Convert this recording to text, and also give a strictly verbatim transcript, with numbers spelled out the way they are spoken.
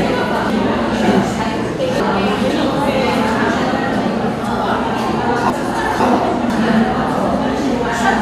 (no speech)